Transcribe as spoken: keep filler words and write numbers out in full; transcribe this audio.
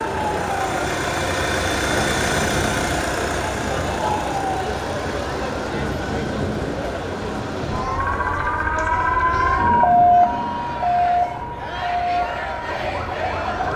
(no speech)